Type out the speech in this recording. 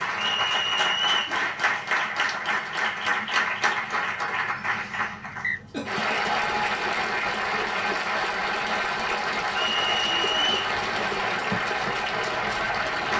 (no speech)